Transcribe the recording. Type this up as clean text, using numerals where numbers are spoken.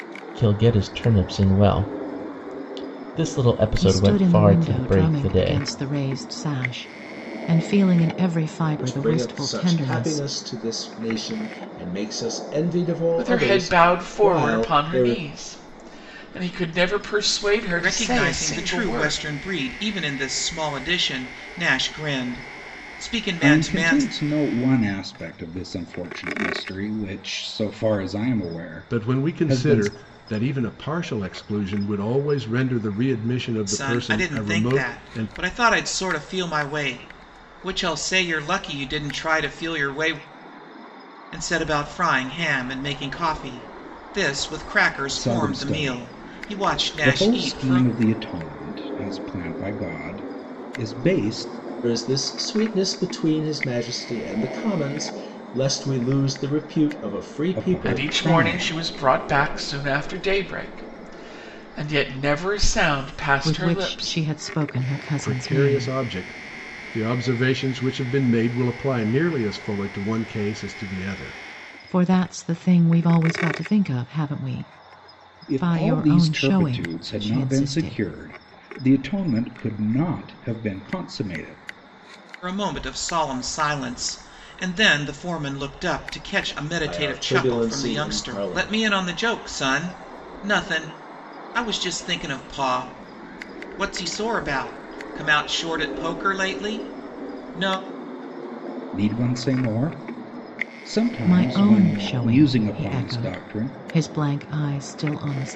He'll get his turnips in well. This little episode went far to break the day. Against the raised sash, and feeling in every fiber the wistful tenderness. Happiness to this nation and makes us envied of all. With her head bowed forward upon her knees, and he could never persuade her to say recognizing the true Western breed, even in this small edition, Nash grinned. Speaking man to man. To note one aspect of this unfortunate mystery, which, so far as I am aware, but when we consider that even a partial exclusion would always render the readmission of the person I didn't think that, but I thought I'd sort of feel my way. Which I'll say you're lucky you didn't try to feel your way and set about frying ham and making coffee. This, with crackers, formed the meal. He watched Nash eat. The whole scheme of the atonement, as planned by God, is based. There is this sweetness between His Majesty and the Commons, lest we lose the repute of a free people. And each morning she was brought back soon after daybreak, and yet never a sound passed her lips. With which she had spoken her cousin's precarious object. The observations which have been made will apply nearly as fully to one case as to the other. For that's the thing we've always got to think of, haven't we? If by all these turpitudes had not been secured, the atonement could not have been consummated. For a moment of solemn silence, and then the foreman looked up to catch a meditative chuckle from the youngster. Let me in on the joke, son. Nothing. I was just thinking of Pa. What's he sore about? Come out short at poker lately? No. Need one say more? Sometimes when musing upon this doctrine, his blank eyes still on the